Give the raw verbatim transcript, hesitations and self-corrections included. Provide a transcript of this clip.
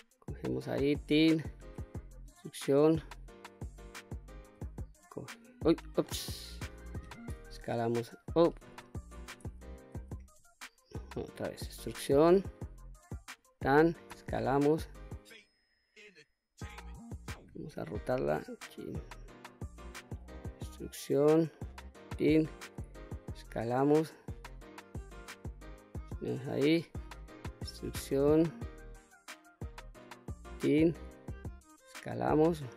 cogemos ahí, tin, succión, coge, uy, ups, escalamos, oh. Otra vez, succión, tan, escalamos, vamos a rotarla aquí, succión, tin, escalamos, ahí, succión, tin, escalamos,